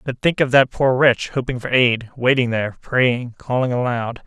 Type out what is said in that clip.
But think of that poor wretch hoping for aid, waiting there, praying, calling aloud.